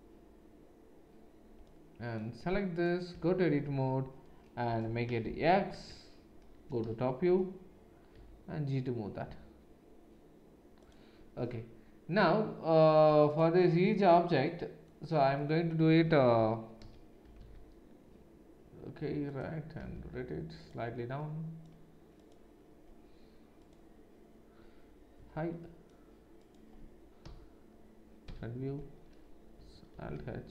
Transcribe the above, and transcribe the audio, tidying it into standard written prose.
and select this, go to edit mode and make it X, go to top view and G to move that. Okay, now for this each object, so I'm going to do it okay, right, and rotate slightly down, height, front view, Alt H,